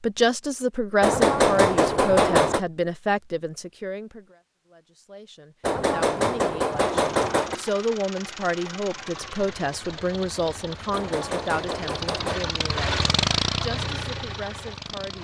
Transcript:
But just as the Progressive Party's protest had been effective in securing progressive legislation without winning the election, so the Woman's Party hoped its protest would bring results in Congress without attempting to win the election. Just as the Progressive Party